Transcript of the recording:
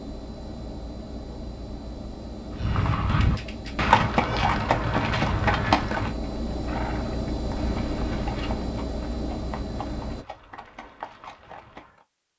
(no speech)